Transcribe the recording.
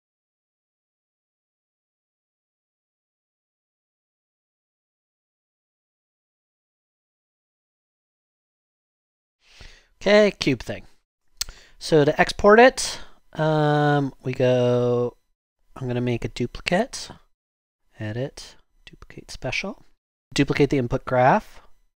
Okay, cube thing. So to export it, I'm going to make a duplicate, edit, duplicate special, duplicate the input graph,